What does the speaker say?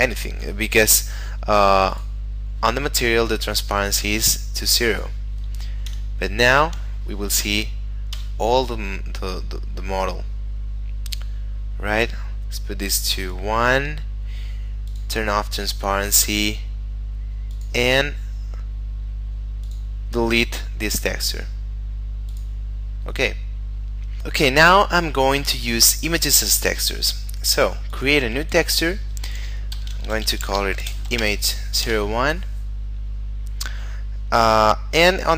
anything, because on the material the transparency is to 0. But now we will see all the model, right? Let's put this to 1, turn off transparency, and delete this texture. Okay, now I'm going to use images as textures. So create a new texture. I'm going to call it image 01, and on